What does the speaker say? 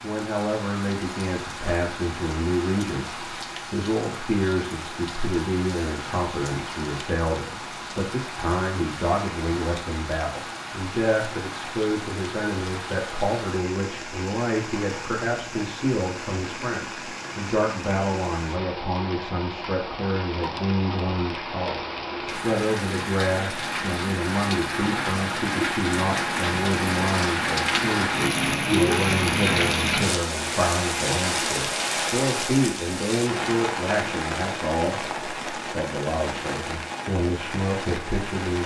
When, however, they began to pass into a new region, his old fears of stupidity and incompetence reassailed him. But this time he doggedly left them battle. Rejected, exposed to his enemies that poverty which in life he had perhaps concealed from his friends. The dark battle line lay upon the sun-struck clearing that gleamed orange color. Spread over the grass and in among the tree trunks he could see notched and wooden lines of snow-trees who were running hither and thither and plowing the landscape. 12 feet and damn short lashing, that's all, said the loud person, when the smoke had pictured